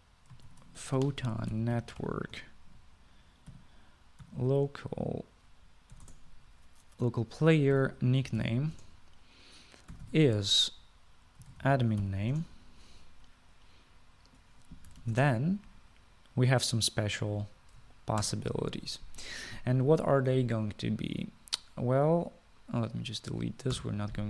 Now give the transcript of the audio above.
Photon network local player nickname is admin name. Then we have some special possibilities. And what are they going to be? Well, let me just delete this. We're not going